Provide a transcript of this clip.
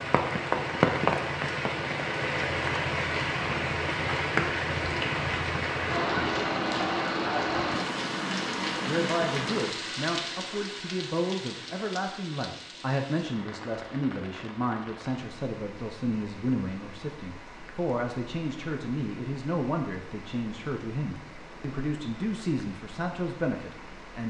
Whereby the good mount upward to the abodes of everlasting light. I have mentioned this lest anybody should mind what Sancho said about Dulcinea's winnowing or sifting. For, as they changed her to me, it is no wonder if they changed her to him. It produced in due season for Sancho's benefit, and